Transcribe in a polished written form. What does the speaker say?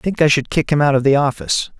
think I should kick him out of the office.